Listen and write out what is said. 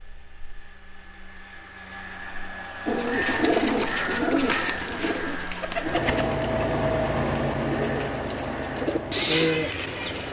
Eh,